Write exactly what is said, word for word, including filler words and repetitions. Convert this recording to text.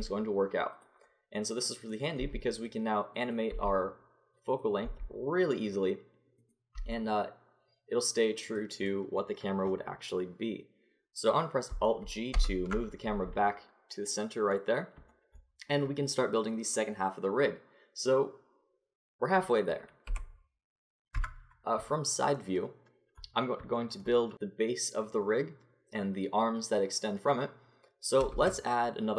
is going to work out. And so this is really handy because we can now animate our focal length really easily, and uh, it'll stay true to what the camera would actually be. So I'm going to press Alt G to move the camera back to the center right there, and we can start building the second half of the rig. So we're halfway there. Uh, from side view, I'm go going to build the base of the rig and the arms that extend from it. So let's add another